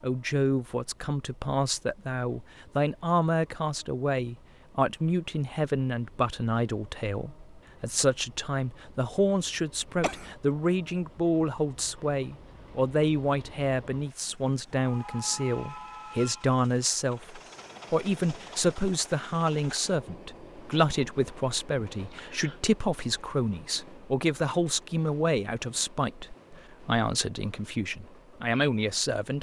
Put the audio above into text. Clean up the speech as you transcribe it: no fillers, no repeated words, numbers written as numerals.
O Jove, what's come to pass that thou, thine armour cast away, art mute in heaven and but an idle tale? At such a time the horns should sprout, the raging bull hold sway, or they white hair beneath swan's down conceal his darner's self. Or even suppose the hireling servant, glutted with prosperity, should tip off his cronies, or give the whole scheme away out of spite. I answered in confusion, I am only a servant,